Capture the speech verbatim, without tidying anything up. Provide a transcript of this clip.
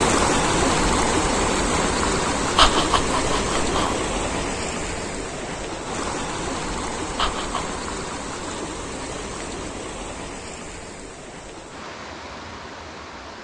(no speech)